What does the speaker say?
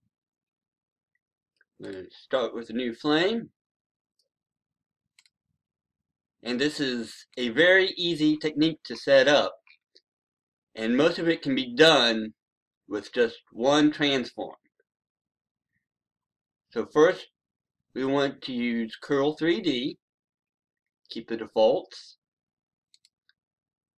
I'm going to start with a new flame. And this is a very easy technique to set up. And most of it can be done with just one transform. So first, we want to use Curl 3D. Keep the defaults.